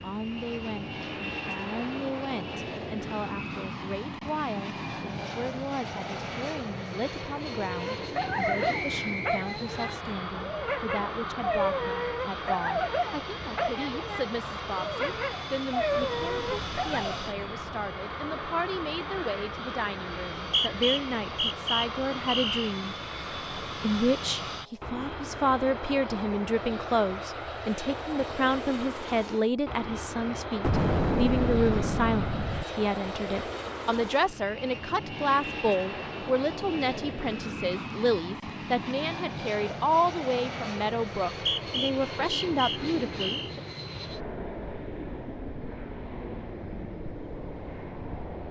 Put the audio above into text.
On they went, and on they went, until after a great while, whoever it was that was hurrying them lit upon the ground, and there the fisherman found herself standing, for that which had brought her had gone. "I think I could eat," said Mrs. Bobbsey. Then the mechanical piano player was started, and the party made their way to the dining room. That very night Prince Sigurd had a dream, in which he thought his father appeared to him in dripping clothes, and taking the crown from his head laid it at his son's feet, leaving the room as silently as he had entered it. On the dresser, in a cut glass bowl, were little Nettie Prentice's lilies that Nan had carried all the way from Meadow Brook, and they were freshened up beautifully.